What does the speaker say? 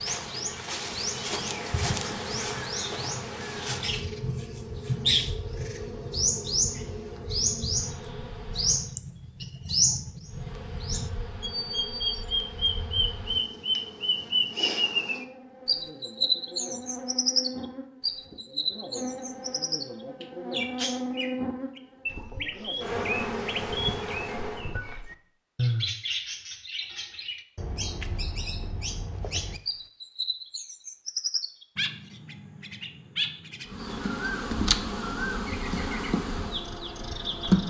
(no speech)